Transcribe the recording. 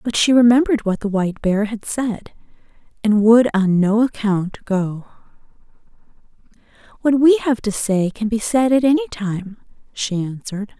But she remembered what the white bear had said, and would on no account go. "What we have to say can be said at any time," she answered.